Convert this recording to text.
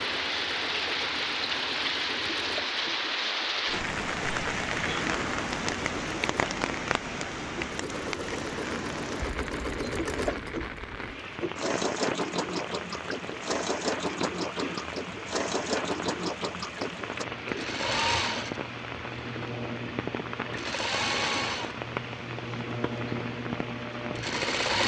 (no speech)